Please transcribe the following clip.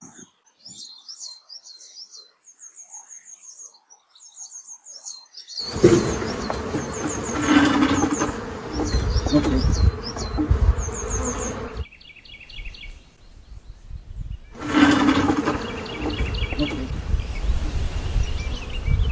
Okay.